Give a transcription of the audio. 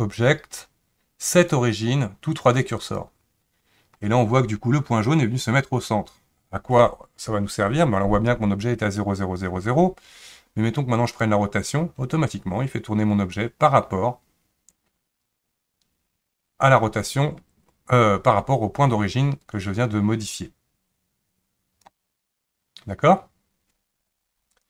Object, Set Origin, to 3D Cursor. Et là, on voit que du coup, le point jaune est venu se mettre au centre. À quoi ça va nous servir? Ben, on voit bien que mon objet est à 0, 0, 0, 0. Mais mettons que maintenant je prenne la rotation, automatiquement, il fait tourner mon objet par rapport à la rotation, par rapport au point d'origine que je viens de modifier. D'accord?